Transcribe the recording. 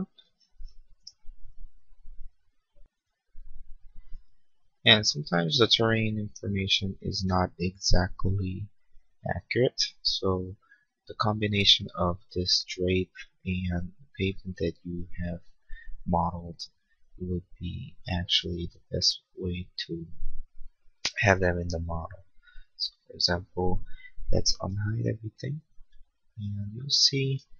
And sometimes the terrain information is not exactly accurate, so the combination of this drape and the pavement that you have modeled would be actually the best way to have them in the model. So for example, let's unhide everything and you'll see